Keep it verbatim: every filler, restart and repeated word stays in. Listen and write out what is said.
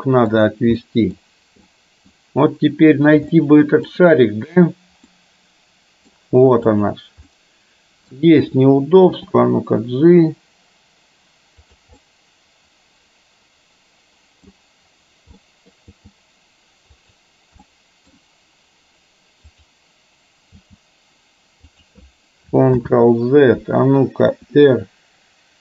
надо отвести. Вот теперь найти бы этот шарик, да? Вот он наш. Есть неудобство. Ну-ка, G. Ctrl Z. А ну-ка, R.